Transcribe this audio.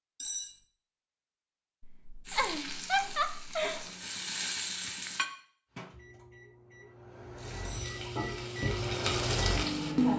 (no speech)